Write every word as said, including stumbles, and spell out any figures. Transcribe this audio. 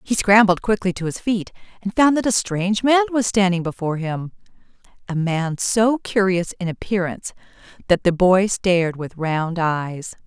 He scrambled quickly to his feet and found that a strange man was standing before him, a man so curious in appearance that the boy stared with round eyes.